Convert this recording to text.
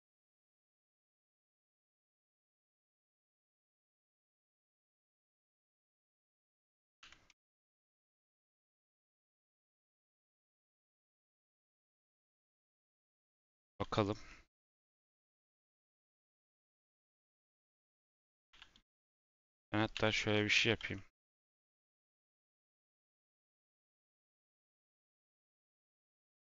Bakalım. Ben hatta şöyle bir şey yapayım.